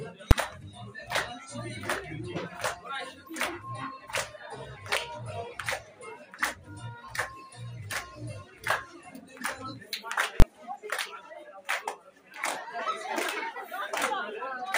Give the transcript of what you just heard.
(no speech)